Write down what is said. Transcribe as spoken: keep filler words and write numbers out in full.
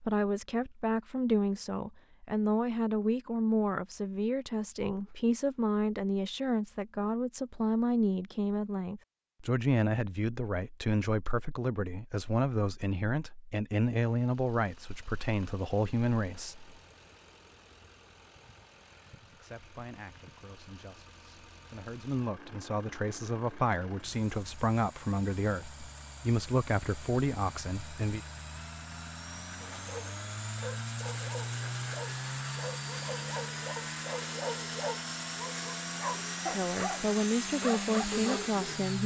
but I was kept back from doing so, and though I had a week or more of severe testing, peace of mind and the assurance that God would supply my need came at length. Georgiana had viewed the right to enjoy perfect liberty as one of those inherent and inalienable rights which pertain to the whole human race, except by an act of gross injustice. And the herdsman looked and saw the traces of a fire which seemed to have sprung up from under the earth. You must look after forty oxen and be But when Mister Goforth came across him, he